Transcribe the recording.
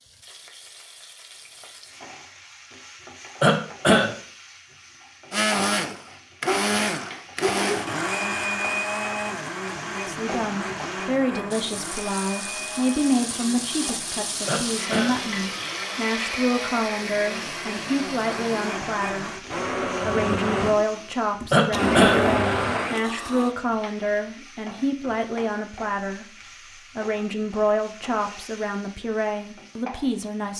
Very delicious pilau may be made from the cheapest cuts of beef or mutton, mashed through a colander and heaped lightly on a platter. Arranging broiled chops around the grill, mashed through a colander and heaped lightly on a platter. Arranging broiled chops around the puree. The peas are nice